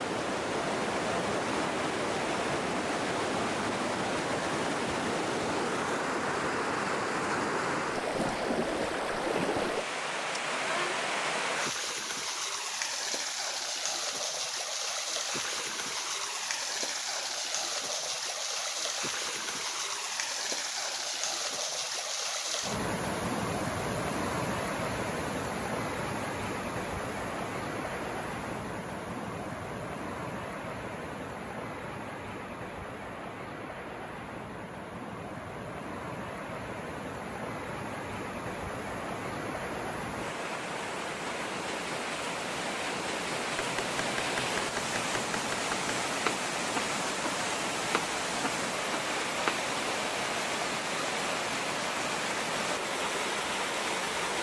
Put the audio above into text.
(no speech)